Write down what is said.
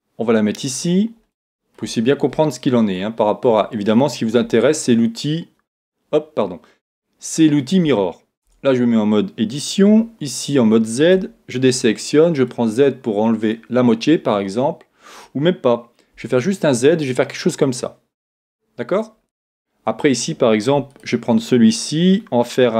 On va la mettre ici. Vous pouvez bien comprendre ce qu'il en est, hein, par rapport à, évidemment, ce qui vous intéresse, c'est l'outil, c'est l'outil Mirror. Là, je me mets en mode édition, ici en mode Z, je désélectionne, je prends Z pour enlever la moitié, par exemple, ou même pas. Je vais faire juste un Z, je vais faire quelque chose comme ça. D'accord? Après, ici, par exemple, je vais prendre celui-ci, en faire